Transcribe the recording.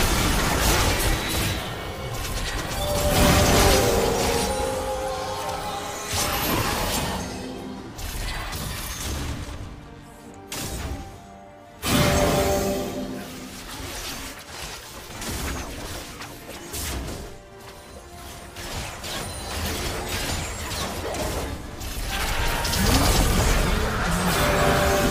(no speech)